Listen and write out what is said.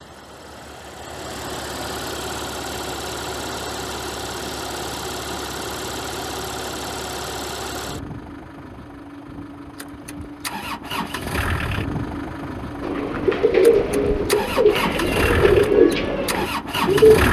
(no speech)